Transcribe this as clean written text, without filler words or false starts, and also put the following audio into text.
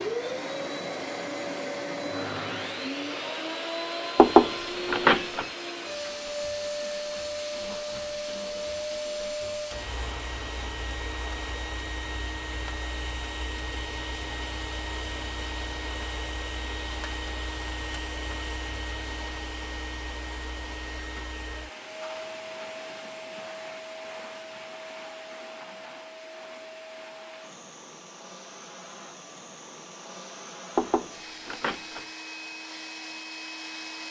(no speech)